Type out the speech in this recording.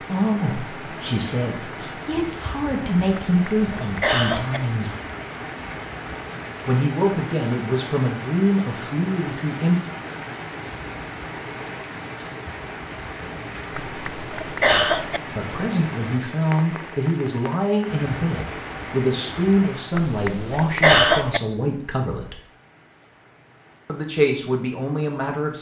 Oh, she said, it's hard to make him happy sometimes. When he woke again, it was from a dream of fleeing through empty. But presently he found that he was lying in a bed with a stream of sunlight washing across a white coverlet. The chase would be only a matter of